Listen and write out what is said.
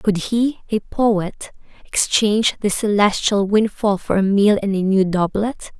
Could he, a poet, exchange the celestial windfall for a meal and a new doublet?